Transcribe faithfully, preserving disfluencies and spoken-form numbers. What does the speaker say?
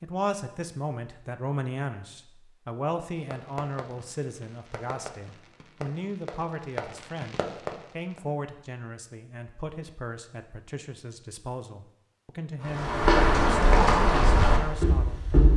It was at this moment that Romanianus, a wealthy and honorable citizen of Tagaste, who knew the poverty of his friend, came forward generously and put his purse at Patricius's disposal, spoken to him Aristotle